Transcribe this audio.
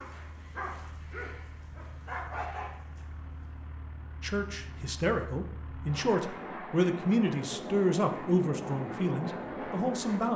Church hysterical, in short, where the community stirs up over strong feelings, a wholesome balance.